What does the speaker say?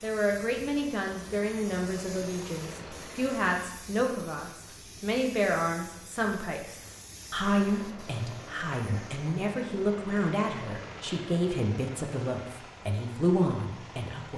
There were a great many guns bearing the numbers of the legions, few hats, no cravats, many bare arms, some pikes. Higher and higher, and whenever he looked round at her, she gave him bits of the loaf, and he flew on and upward.